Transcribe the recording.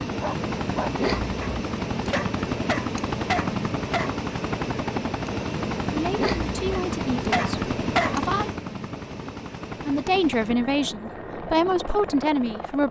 Elaine, what are you going to eat, dear sweet? Have I? And the danger of an invasion by a most potent enemy from a